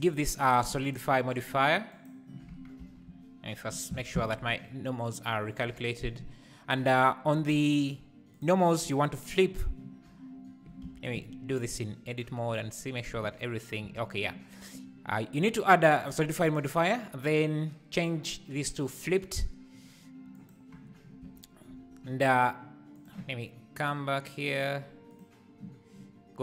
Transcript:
give this a solidify modifier. And first make sure that my normals are recalculated. And on the normals, you want to flip. Let me do this in edit mode and see, make sure that everything, okay, yeah. You need to add a solidified modifier, then change this to flipped. And let me come back here.